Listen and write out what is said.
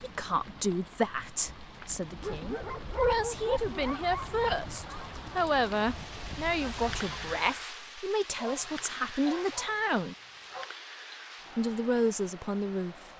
"You can't do that," said the king, "as he'd have been here first. However, now you've got your breath, you may tell us what's happened in the town." And of the roses upon the roof,